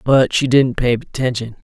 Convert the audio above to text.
but she didn't pay attention.